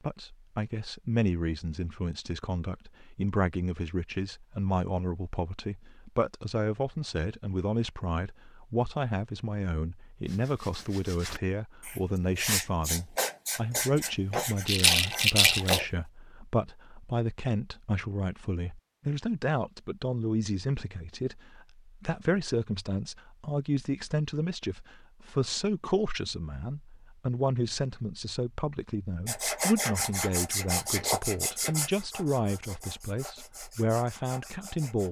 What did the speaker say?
But I guess many reasons influenced his conduct in bragging of his riches and my honourable poverty. But, as I have often said, and with honest pride, what I have is my own. It never cost the widow a tear, or the nation a farthing. I have wrote you, my dear Emma, about Horatia, but by the Kent I shall write fully. There is no doubt but Don Luigi is implicated. That very circumstance argues the extent of the mischief, for so cautious a man, and one whose sentiments are so publicly known, would not engage without good support, and just arrived off this place, where I found Captain Ball